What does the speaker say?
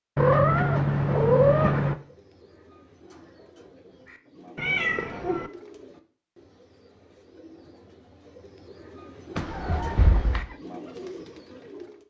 (no speech)